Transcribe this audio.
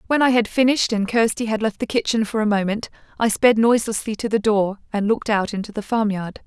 When I had finished and Kirsty had left the kitchen for a moment, I sped noiselessly to the door and looked out into the farmyard.